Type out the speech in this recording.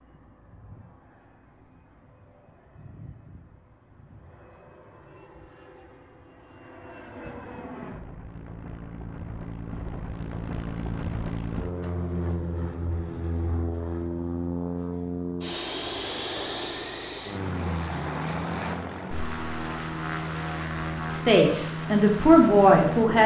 States, and the poor boy who had